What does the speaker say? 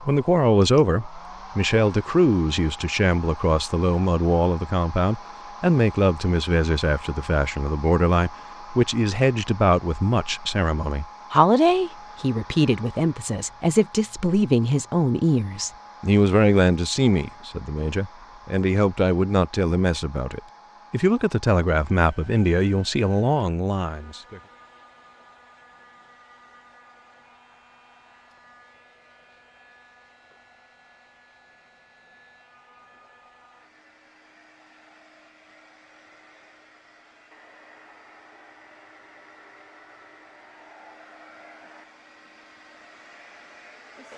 When the quarrel was over, Michel de Cruz used to shamble across the low mud wall of the compound and make love to Miss Vezes after the fashion of the borderline, which is hedged about with much ceremony. "Holiday?" he repeated with emphasis, as if disbelieving his own ears. "He was very glad to see me," said the Major, "and he hoped I would not tell the mess about it." If you look at the telegraph map of India, you'll see a long line.